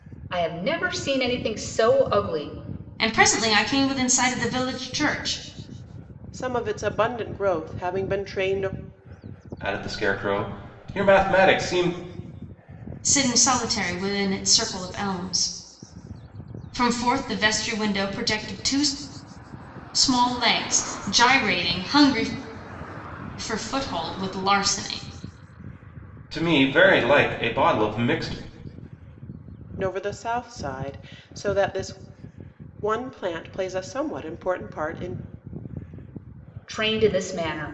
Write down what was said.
I have never seen anything so ugly. And presently I came within sight of the village church, some of its abundant growth having been trained. Added the Scarecrow, your mathematics seem... Sitting solitary within its circle of elms. From forth the vestry window projected two small legs, gyrating, hungry for foothold with larceny. To me, very like a bottle of mixed... over the south side, so that this one plant plays a somewhat important part in... Trained in this manner,